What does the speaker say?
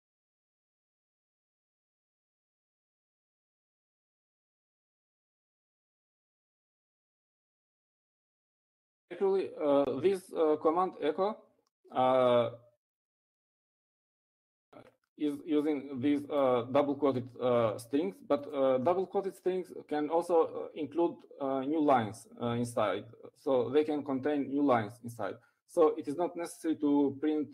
Actually, this command echo is using these double-quoted strings, but double-quoted strings can also include new lines inside, so they can contain new lines inside. So it is not necessary to print